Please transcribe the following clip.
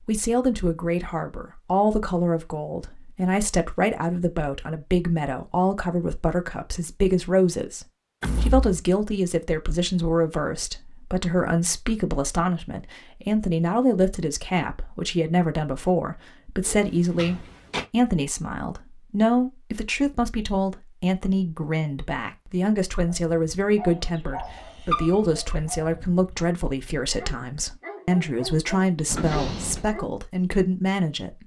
We sailed into a great harbor, all the color of gold, and I stepped right out of the boat on a big meadow, all covered with buttercups as big as roses. She felt as guilty as if their positions were reversed, but to her unspeakable astonishment, Anthony not only lifted his cap, which he had never done before, but said easily, Anthony smiled. No, if the truth must be told, Anthony grinned back. The youngest twin sailor was very good-tempered, but the oldest twin sailor can look dreadfully fierce at times. Andrews was trying to spell speckled and couldn't manage it.